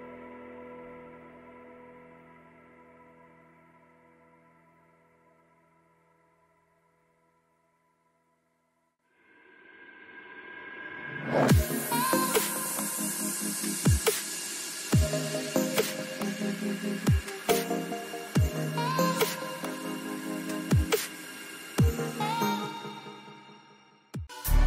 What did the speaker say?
(no speech)